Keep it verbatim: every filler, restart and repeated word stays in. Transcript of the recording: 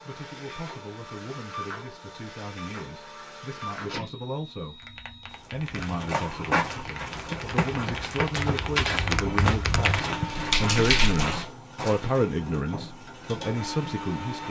But if it were possible that a woman could exist for two thousand years, this might be possible also. Anything might be possible. But the woman's extraordinary acquaintance with the remote past, and her ignorance, or apparent ignorance, of any subsequent history.